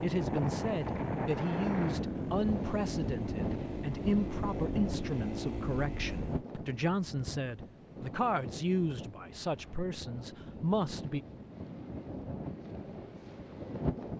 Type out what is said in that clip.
It has been said that he used unprecedented and improper instruments of correction. Dr. Johnson said, "The cards used by such persons must be